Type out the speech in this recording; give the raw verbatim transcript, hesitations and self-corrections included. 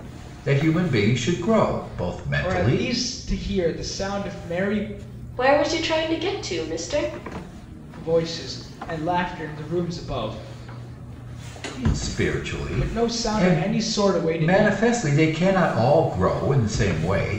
that human beings should grow, both mentally... Or at least to hear the sound of merry... Where was you trying to get to, mister? Voices and laughter in the rooms above. Spiritually. But no sound and of any sort awaited. Manifestly, they cannot all grow in the same way.